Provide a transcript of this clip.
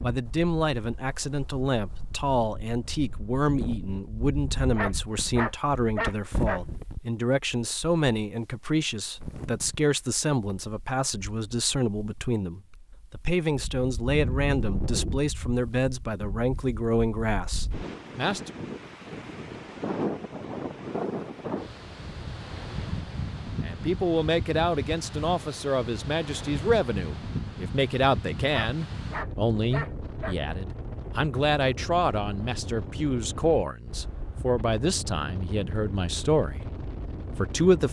By the dim light of an accidental lamp, tall, antique, worm-eaten wooden tenements were seen tottering to their fall, in directions so many and capricious that scarce the semblance of a passage was discernible between them. The paving stones lay at random, displaced from their beds by the rankly growing grass. Master. And people will make it out against an officer of His Majesty's revenue, if make it out they can. Only, he added, I'm glad I trod on Master Pugh's corns, for by this time he had heard my story. For 2 of the